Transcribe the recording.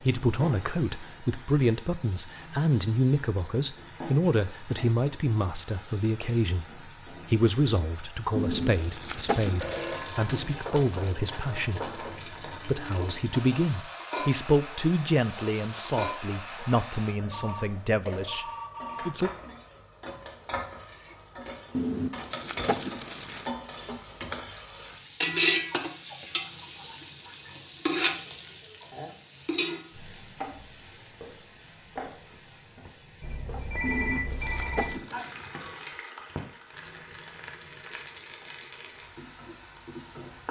He had put on a coat with brilliant buttons and new knickerbockers in order that he might be master of the occasion. He was resolved to call a spade, and to speak boldly of his passion. But how was he to begin? He spoke too gently and softly not to mean something devilish.